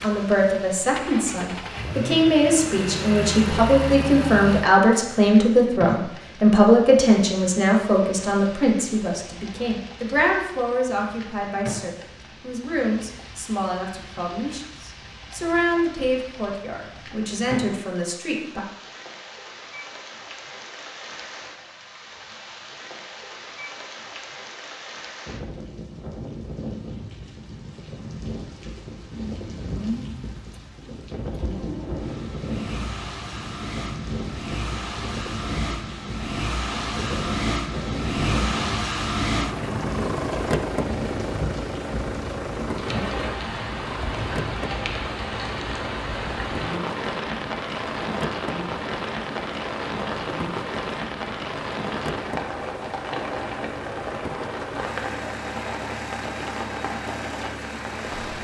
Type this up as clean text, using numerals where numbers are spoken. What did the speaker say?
On the birth of a second son, the king made a speech in which he publicly confirmed Albert's claim to the throne, and public attention was now focused on the prince who was to be king. The ground floor was occupied by servants, whose rooms, small enough to be called niches, surround the paved courtyard, which is entered from the street by